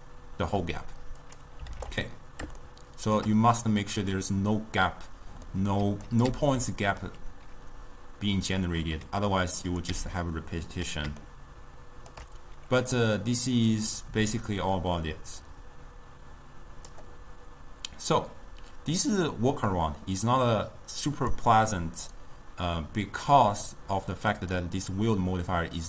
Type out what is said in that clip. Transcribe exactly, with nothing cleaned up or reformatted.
the whole gap. Okay, so you must make sure there's no gap, no no points gap being generated, otherwise you will just have a repetition. But uh, this is basically all about it. So this is a workaround. It's not a super pleasant uh, because of the fact that this wield modifier is